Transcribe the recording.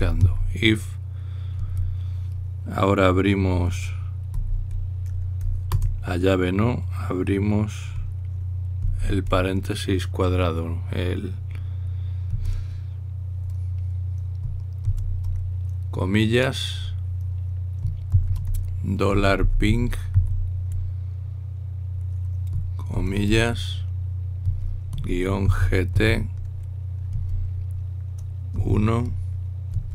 if. Ahora abrimos la llave, no, abrimos el paréntesis cuadrado, el comillas, $ping, comillas, -gt 1